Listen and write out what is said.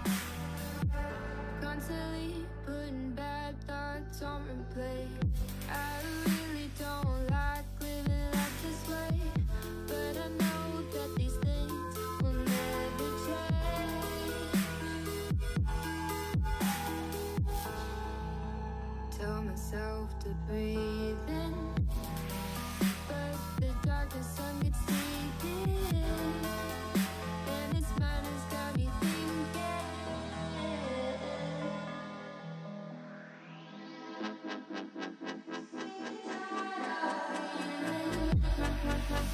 Constantly putting bad thoughts on replay. I really don't like living life this way, but I know that these things will never change. Tell myself to breathe in, but the darkness sun gets deep in, and its madness got me thinking.